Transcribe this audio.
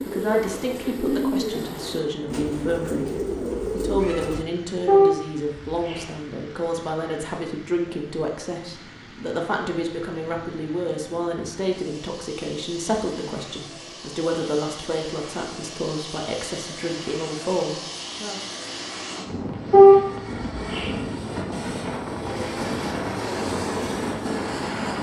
Because I distinctly put the question to the surgeon of the infirmary. He told me that it was an internal disease of long standing caused by Leonard's habit of drinking to excess, that the fact of his becoming rapidly worse while in a state of intoxication settled the question as to whether the last fatal attack was caused by excess of drinking or fall.